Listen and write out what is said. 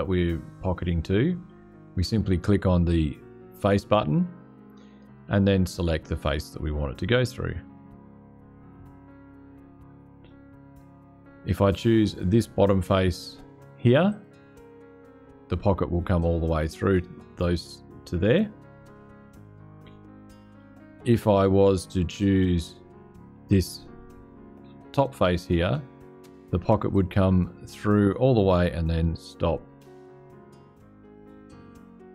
that we're pocketing to, we simply click on the face button and then select the face that we want it to go through. If I choose this bottom face here, the pocket will come all the way through those to there. If I was to choose this top face here, the pocket would come through all the way and then stop